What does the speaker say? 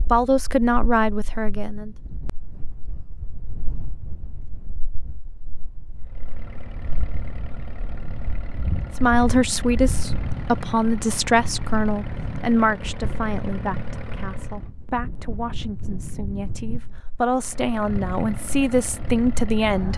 Baldos could not ride with her again, and smiled her sweetest upon the distressed colonel, and marched defiantly back to the castle. Back to Washington soon, Yetive, but I'll stay on now and see this thing to the end.